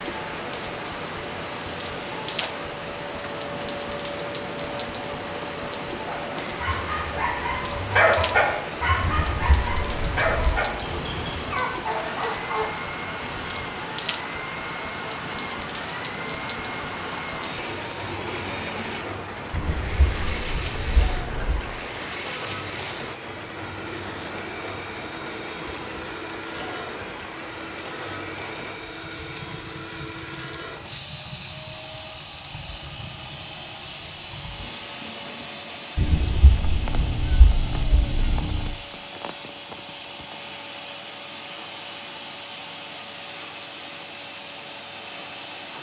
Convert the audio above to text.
(no speech)